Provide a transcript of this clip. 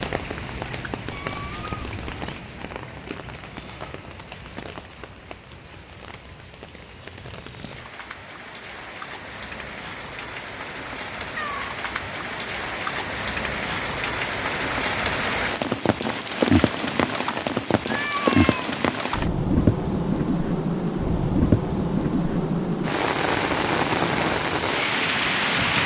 (no speech)